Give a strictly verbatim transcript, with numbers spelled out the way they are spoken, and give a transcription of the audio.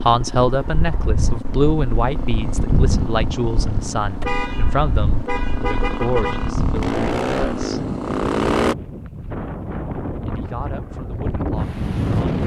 Hans held up a necklace of blue and white beads that glistened like jewels in the sun. In front of them was a gorgeous filbert dress. And he got up from the wooden block and put on